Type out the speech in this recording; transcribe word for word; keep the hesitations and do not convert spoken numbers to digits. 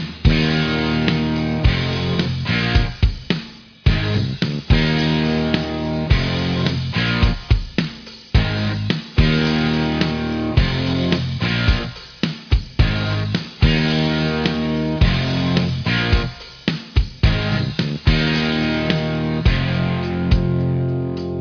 (no speech)